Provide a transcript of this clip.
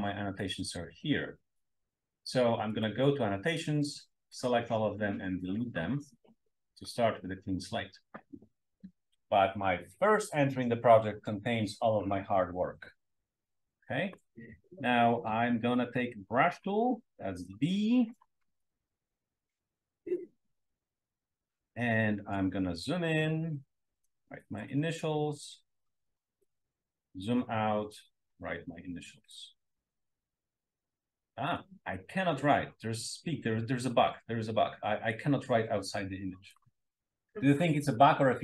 my annotations are here. So I'm going to go to annotations, select all of them, and delete them to start with a clean slate. But my first entry in the project contains all of my hard work. Okay, now I'm going to take brush tool, that's B, and I'm going to zoom in, write my initials, zoom out, write my initials. I cannot write. There's a bug. I cannot write outside the image. Do you think it's a bug or a